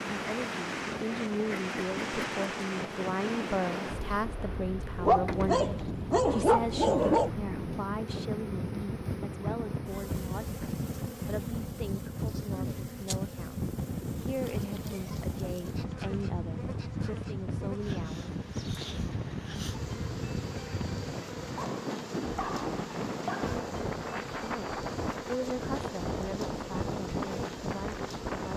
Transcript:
energy, ingenuity be able to put forth in these grimy birds task the brain's power of wonder. She says she can prepare 5 shilling a week, as well as board and lodging. But of these things, Coltonor takes no account. Here it had been a day like any other, drifting of so many hours. It was her custom whenever the fact of